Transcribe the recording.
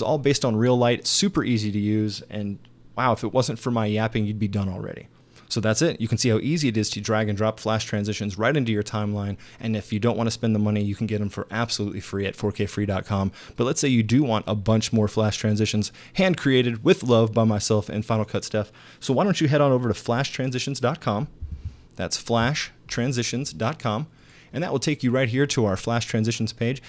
It's all based on real light, super easy to use, and wow, if it wasn't for my yapping, you'd be done already. So that's it. You can see how easy it is to drag and drop flash transitions right into your timeline. And if you don't want to spend the money, you can get them for absolutely free at 4kfree.com. But let's say you do want a bunch more flash transitions, hand created with love by myself and Final Cut Steph. So why don't you head on over to flashtransitions.com. That's flashtransitions.com. And that will take you right here to our Flash Transitions page.